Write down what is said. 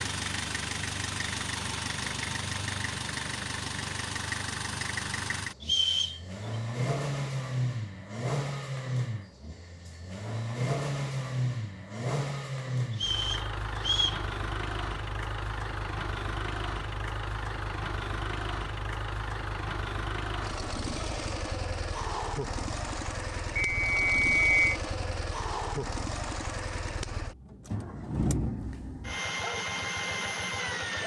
(no speech)